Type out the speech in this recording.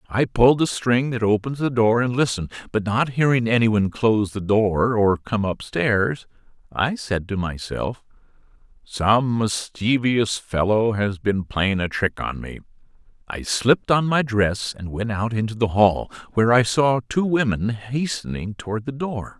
I pulled the string that opens the door and listened, but not hearing anyone close the door or come upstairs, I said to myself, "Some mischievous fellow has been playing a trick on me." I slipped on my dress and went out into the hall, where I saw two women hastening toward the door.